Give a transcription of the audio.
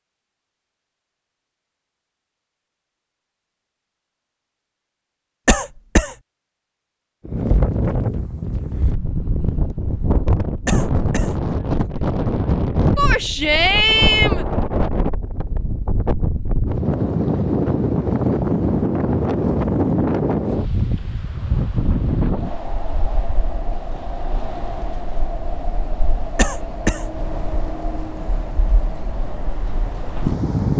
For shame!